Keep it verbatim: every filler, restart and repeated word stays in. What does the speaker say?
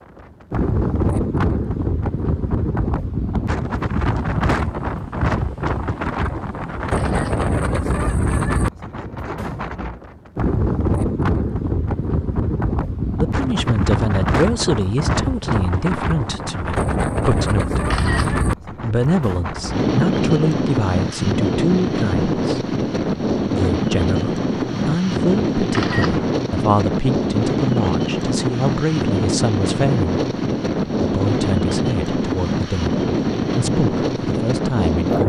The punishment of an adversary is totally indifferent to me. Footnote. Benevolence naturally divides into two kinds, the general and the particular. The father peeked into the lodge to see how bravely his son was faring. The boy turned his head toward the door and spoke for the first time in